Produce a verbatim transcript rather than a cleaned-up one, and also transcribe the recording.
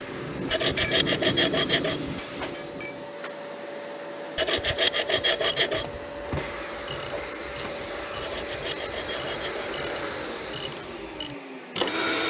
(no speech)